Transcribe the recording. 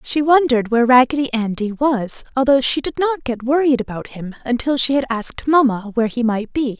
She wondered where Raggedy Andy was, although she did not get worried about him until she had asked Mama where he might be.